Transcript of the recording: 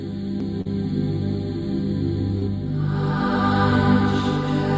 (no speech)